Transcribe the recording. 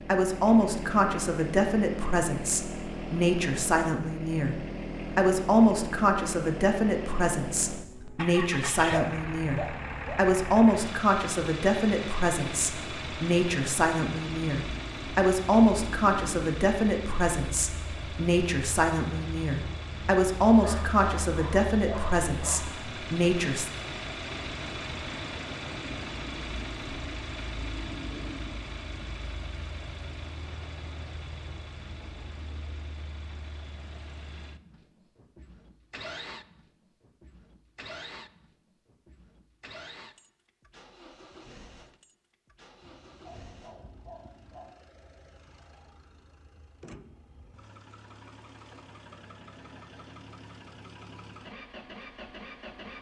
I was almost conscious of a definite presence, nature silently near. I was almost conscious of a definite presence, nature silently near. I was almost conscious of a definite presence, nature silently near. I was almost conscious of a definite presence, nature silently near. I was almost conscious of a definite presence, nature's.